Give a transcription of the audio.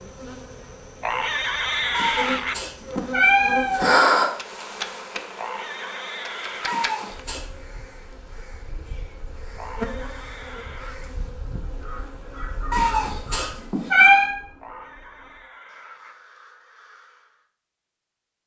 (no speech)